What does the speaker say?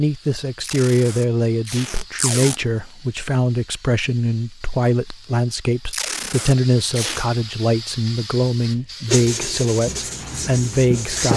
Beneath this exterior there lay a deep true nature, which found expression in twilight landscapes, the tenderness of cottage lights and the gloaming vague silhouettes and vague skies.